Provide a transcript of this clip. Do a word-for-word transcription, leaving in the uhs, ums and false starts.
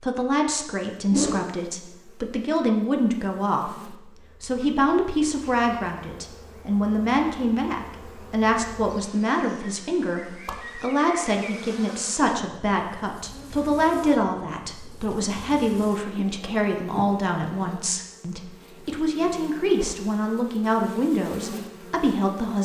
So the lad scraped and scrubbed it, but the gilding wouldn't go off. So he bound a piece of rag round it, and when the man came back and asked what was the matter with his finger, the lad said he'd given it such a bad cut. So the lad did all that, but it was a heavy load for him to carry them all down at once. And it was yet increased when, on looking out of windows, I beheld the husband